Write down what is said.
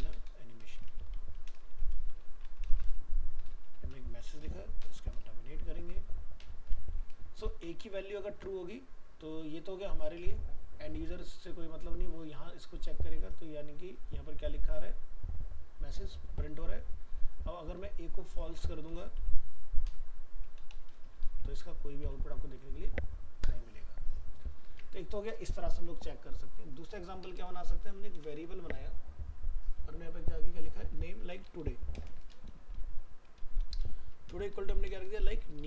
Animation हमने एक message लिखा तो इसका हम टर्मिनेट करेंगे। सो एक ही वैल्यू अगर ट्रू होगी तो ये तो हो गया हमारे लिए, एंड यूज़र से कोई मतलब नहीं, वो यहाँ इसको चेक करेगा। तो यानी कि यहाँ पर क्या लिखा रहा है, मैसेज प्रिंट हो रहा है। अब अगर मैं ए को फॉल्स कर दूंगा तो इसका कोई भी आउटपुट आपको देखने के लिए नहीं मिलेगा। तो एक तो हो गया, इस तरह से हम लोग चेक कर सकते हैं। दूसरा एग्जांपल क्या बना सकते हैं, हमने एक वेरिएबल बनाया और मैं यहाँ पे जाके क्या लिखा है, name like today. Today equal to हमने क्या रख दिया, लाइक